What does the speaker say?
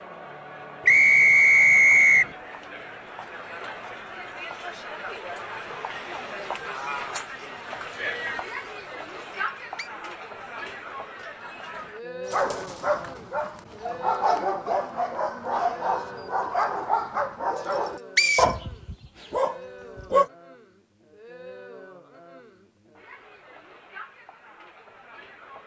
(no speech)